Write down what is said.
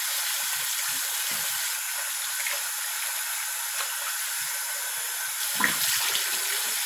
(no speech)